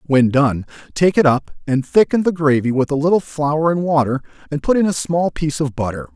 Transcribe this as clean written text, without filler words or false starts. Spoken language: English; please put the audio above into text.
When done, take it up and thicken the gravy with a little flour and water and put in a small piece of butter.